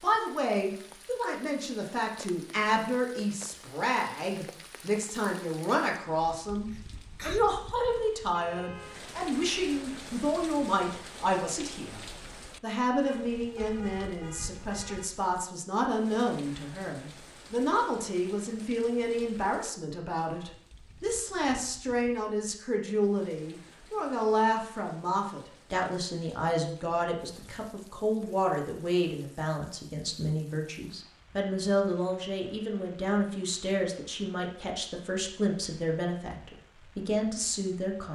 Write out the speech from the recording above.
By the way, you might mention the fact to Abner E. Spragg next time you run across him, and you're highly tired and wishing with all your might I wasn't here. The habit of meeting young men in sequestered spots was not unknown to her. The novelty was in feeling any embarrassment about it. This last strain on his credulity wrung a laugh from Moffat. Doubtless in the eyes of God it was the cup of cold water that weighed in the balance against many virtues. Mademoiselle de Langeais even went down a few stairs that she might catch the first glimpse of their benefactor, began to soothe their